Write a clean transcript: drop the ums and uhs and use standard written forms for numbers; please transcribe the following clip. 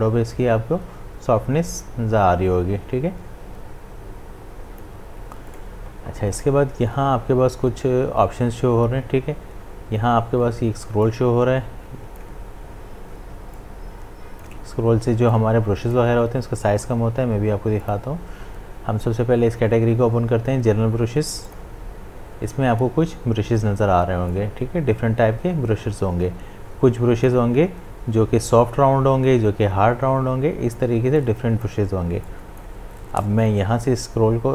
अब इसकी आपको सॉफ्टनेस ज़्यादा आ रही होगी, ठीक है। अच्छा, इसके बाद यहाँ आपके पास कुछ ऑप्शंस शो हो रहे हैं, ठीक है। यहाँ आपके पास ये स्क्रॉल शो हो रहा है। स्क्रॉल से जो हमारे ब्रशेज़ वगैरह होते हैं उसका साइज़ कम होता है। मैं भी आपको दिखाता हूँ। हम सबसे पहले इस कैटेगरी को ओपन करते हैं, जनरल ब्रशेस। इसमें आपको कुछ ब्रशेज़ नज़र आ रहे होंगे, ठीक है। डिफरेंट टाइप के ब्रशेज़ होंगे। कुछ ब्रशेज़ होंगे जो कि सॉफ्ट राउंड होंगे, जो कि हार्ड राउंड होंगे, इस तरीके से डिफरेंट ब्रशेज़ होंगे। अब मैं यहाँ से स्क्रॉल को